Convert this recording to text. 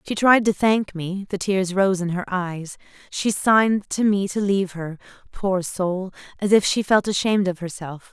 She tried to thank me, the tears rose in her eyes. She signed to me to leave her, poor soul, as if she felt ashamed of herself.